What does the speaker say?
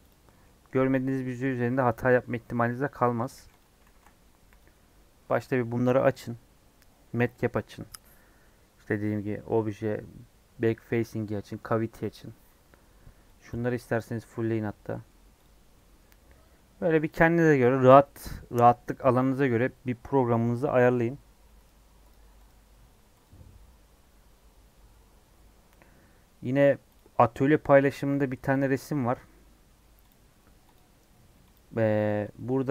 Görmediğiniz bir yüzey üzerinde hata yapma ihtimaliniz de kalmaz. Başta bir bunları açın. Madcap açın. İşte dediğim gibi obje, backfacing'i açın, cavity açın. Şunları isterseniz fullleyin hatta. Böyle bir kendinize göre rahatlık alanınıza göre bir programınızı ayarlayın. Yine atölye paylaşımında bir tane resim var. Burada